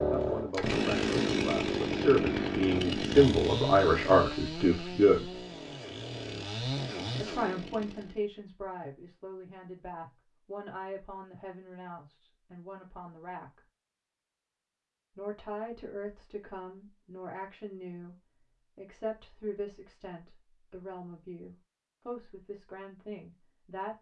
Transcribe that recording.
One about the language class, the pyramid being symbol of Irish art is duped good. A triumph when temptation's bribe is slowly handed back, one eye upon the heaven renounced, and one upon the rack. Nor tie to earth's to come, nor action new, except through this extent, the realm of view. Close with this grand thing, that